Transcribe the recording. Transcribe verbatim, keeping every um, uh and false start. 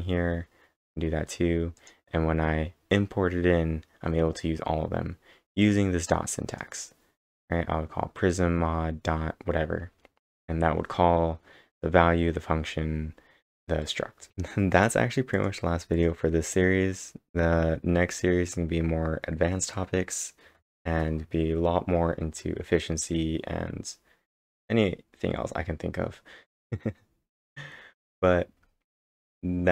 here, do that too. And when I import it in, I'm able to use all of them using this dot syntax. Right? I would call prism mod dot whatever, and that would call the value, the function, the struct. And that's actually pretty much the last video for this series. The next series is going to be more advanced topics and be a lot more into efficiency and anything else I can think of. But that